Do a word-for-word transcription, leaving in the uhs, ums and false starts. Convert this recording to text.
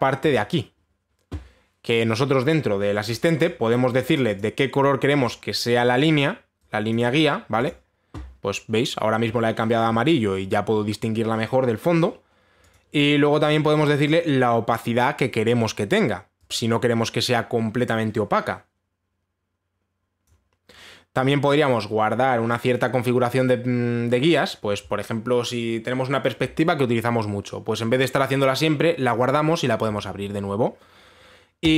parte de aquí, que nosotros dentro del asistente podemos decirle de qué color queremos que sea la línea, la línea guía, ¿vale? Pues veis, ahora mismo la he cambiado a amarillo y ya puedo distinguirla mejor del fondo. Y luego también podemos decirle la opacidad que queremos que tenga, si no queremos que sea completamente opaca. También podríamos guardar una cierta configuración de, de guías, pues por ejemplo si tenemos una perspectiva que utilizamos mucho, pues en vez de estar haciéndola siempre, la guardamos y la podemos abrir de nuevo. Y